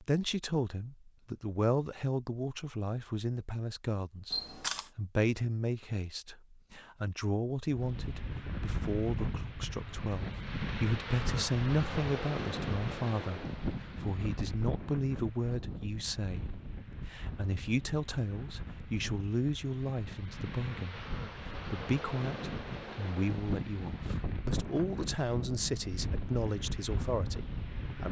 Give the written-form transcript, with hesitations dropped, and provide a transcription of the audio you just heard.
Then she told him that the well that held the water of life was in the palace gardens, and bade him make haste and draw what he wanted before the clock struck 12. "You had better say nothing about this to our father, for he does not believe a word you say, and if you tell tales you shall lose your life into the bargain. But be quiet and we will let you off." Almost all the towns and cities acknowledged his authority, and